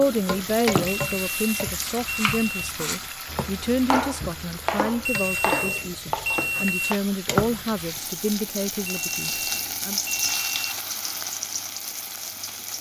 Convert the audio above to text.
Accordingly, Balliol, though a prince of a soft and gentle spirit, returned into Scotland highly revolted at this usage, and determined at all hazards to vindicate his liberty.